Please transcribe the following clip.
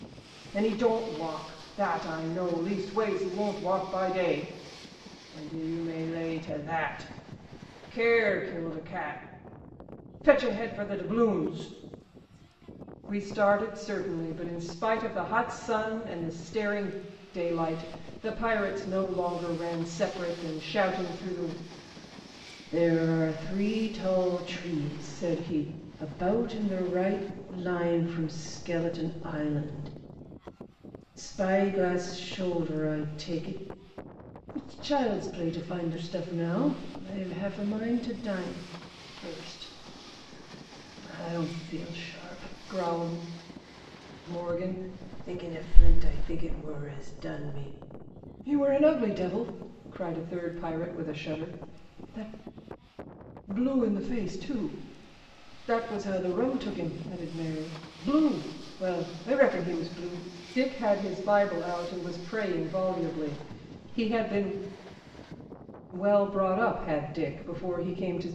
And he don't walk, that I know, leastways he won't walk by day. And you may lay to that. Care kill the cat. Fetch ahead for the doubloons. We started, certainly, but in spite of the hot sun and the staring daylight, the pirates no longer ran separate and shouting through the... There are 3 tall trees, said he, about in the right line from Skeleton Island. Spyglass shoulder, I take it. It's child's play to find their stuff now. I have half a mind to dine first. I don't feel sharp, growled Morgan. Thinking of Flint, I think it were as done me. You were an ugly devil, cried a third pirate with a shudder. That blue in the face, too. That was how the rum took him, added Mary. Blue! Well, I reckon he was blue. Dick had his Bible out and was praying volubly. He had been well brought up, had Dick, before he came to